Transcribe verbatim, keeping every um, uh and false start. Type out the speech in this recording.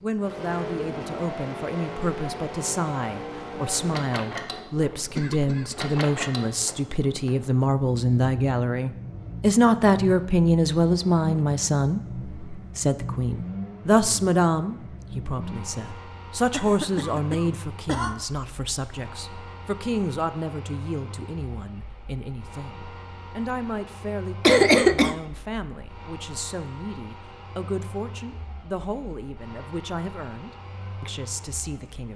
When wilt thou be able to open for any purpose but to sigh, or smile, lips condemned to the motionless stupidity of the marbles in thy gallery? Is not that your opinion as well as mine, my son? Said the queen. Thus, madame, he promptly said, such horses are made for kings, not for subjects. For kings ought never to yield to anyone in anything. And I might fairly call my own family, which is so needy, a good fortune, the whole even of which I have earned, anxious to see the king of